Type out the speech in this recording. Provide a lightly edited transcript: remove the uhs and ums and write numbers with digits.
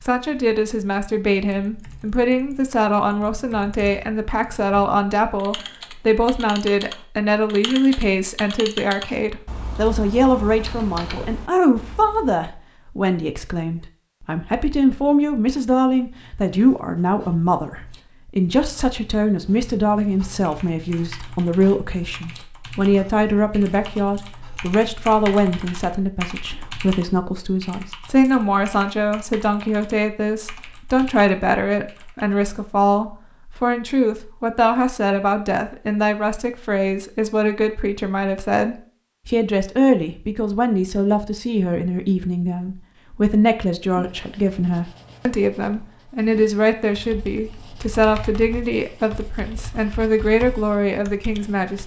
Sancho did as his master bade him, and putting the saddle on Rocinante and the pack saddle on Dapple, they both mounted, and at a leisurely pace entered the arcade. There was a yell of rage from Michael, and "Oh, father!" Wendy exclaimed. "I'm happy to inform you, Mrs. Darling, that you are now a mother," in just such a tone as Mr. Darling himself may have used on the real occasion. When he had tied her up in the backyard, the wretched father went and sat in the passage, with his knuckles to his eyes. "Say no more, Sancho," said Don Quixote at this. "Don't try to better it, and risk a fall; for in truth what thou hast said about death in thy rustic phrase is what a good preacher might have said." She had dressed early, because Wendy so loved to see her in her evening gown, with the necklace George had given her. "Plenty of them, and it is right there should be, to set off the dignity of the prince, and for the greater glory of the king's majesty.